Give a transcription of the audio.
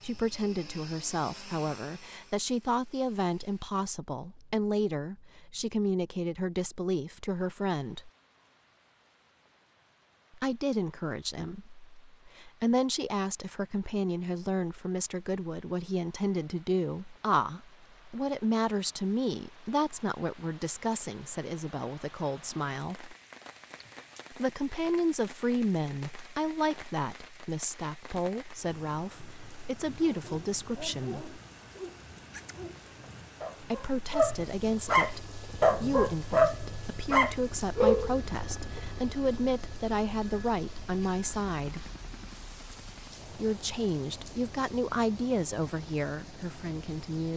She pretended to herself, however, that she thought the event impossible, and later she communicated her disbelief to her friend. "I did encourage them." And then she asked if her companion had learned from Mr. Goodwood what he intended to do. "Ah, what it matters to me, that's not what we're discussing," said Isabel with a cold smile. "The companions of free men. I like that, Miss Stackpole," said Ralph. "It's a beautiful description." I protested against it. You, in fact, appeared to accept my protest and to admit that I had the right on my side. "You're changed. You've got new ideas over here," her friend continued.